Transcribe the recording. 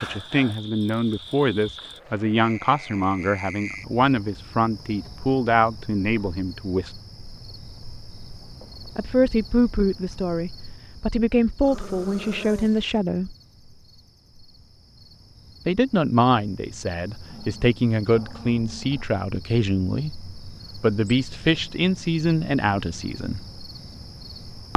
Such a thing has been known before this as a young costermonger having one of his front teeth pulled out to enable him to whistle. At first he pooh-poohed the story, but he became thoughtful when she showed him the shadow. They did not mind, they said, his taking a good clean sea trout occasionally, but the beast fished in season and out of season.